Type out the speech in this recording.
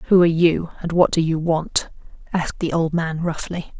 "Who are you, and what do you want?" asked the old man roughly.